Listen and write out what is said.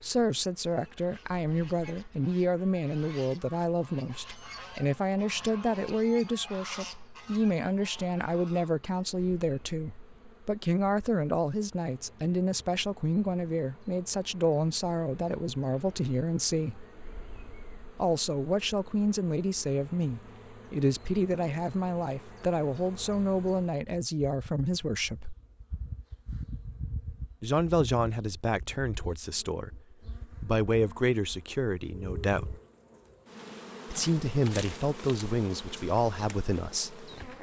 "Sir," said Sir Ector, "I am your brother, and ye are the man in the world that I love most. And if I understood that it were your disworship, ye may understand I would never counsel you thereto." But King Arthur and all his knights, and in especial Queen Guinevere, made such dole and sorrow that it was marvel to hear and see. Also, what shall queens and ladies say of me? It is pity that I have my life, that I will hold so noble a knight as ye are from his worship. Jean Valjean had his back turned towards the store, by way of greater security, no doubt. It seemed to him that he felt those wings which we all have within us,